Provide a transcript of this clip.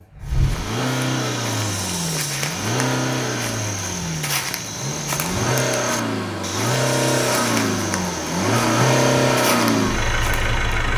(no speech)